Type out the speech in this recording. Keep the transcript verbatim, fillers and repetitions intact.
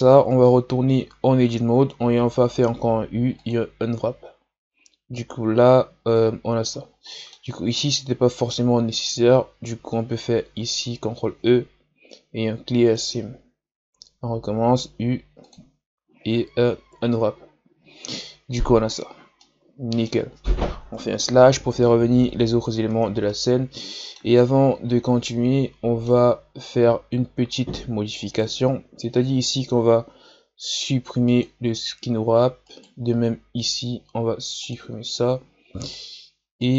ça, on va retourner en edit mode et on va faire encore un U et un unwrap. Du coup là euh, on a ça. Du coup ici c'était pas forcément nécessaire, du coup on peut faire ici contrôle E et un clear sim. On recommence U et un unwrap. Du coup on a ça, nickel. On fait un slash pour faire revenir les autres éléments de la scène. Et avant de continuer, on va faire une petite modification. C'est-à-dire ici qu'on va supprimer le skin wrap. De même ici, on va supprimer ça.